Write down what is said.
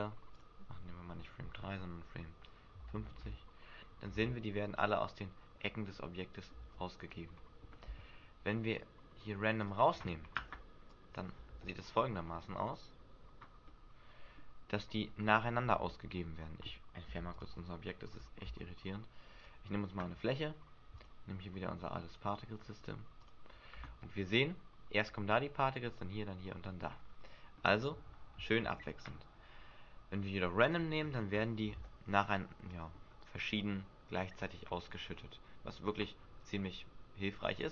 ach, nehmen wir mal nicht Frame 3, sondern Frame 50, dann sehen wir, die werden alle aus den Ecken des Objektes rausgegeben. Wenn wir hier Random rausnehmen, dann sieht es folgendermaßen aus, dass die nacheinander ausgegeben werden. Ich entferne mal kurz unser Objekt, das ist echt irritierend. Ich nehme uns mal eine Fläche, nehme hier wieder unser Alice Particle System und wir sehen, erst kommen da die Particles, dann hier und dann da. Also schön abwechselnd. Wenn wir wieder Random nehmen, dann werden die verschieden gleichzeitig ausgeschüttet, was wirklich ziemlich hilfreich ist.